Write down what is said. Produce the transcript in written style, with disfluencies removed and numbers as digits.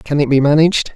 Can it be managed?